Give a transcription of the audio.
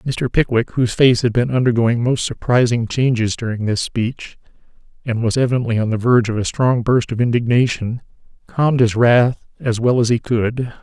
Mr. Pickwick, whose face had been undergoing most surprising changes during this speech, and was evidently on the verge of a strong burst of indignation, calmed his wrath as well as he could,